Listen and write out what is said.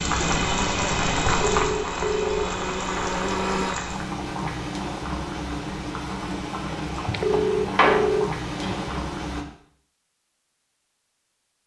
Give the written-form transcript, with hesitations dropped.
(no speech)